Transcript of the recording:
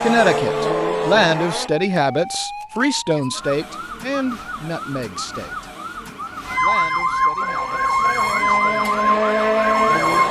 Connecticut, land of steady habits, freestone state, and nutmeg state. Land of steady habits.